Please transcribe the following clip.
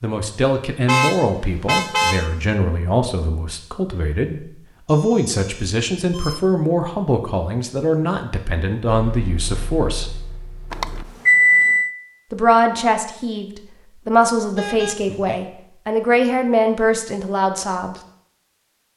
The most delicate and moral people, they are generally also the most cultivated, avoid such positions and prefer more humble callings that are not dependent on the use of force. The broad chest heaved, the muscles of the face gave way, and the gray-haired man burst into loud sobs.